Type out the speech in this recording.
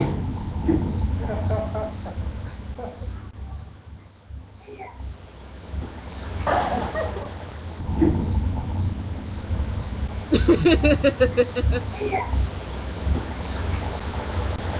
(no speech)